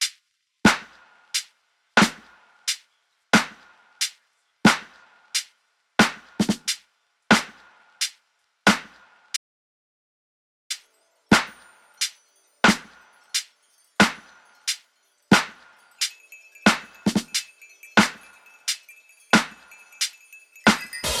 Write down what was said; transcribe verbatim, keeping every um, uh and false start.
(no speech)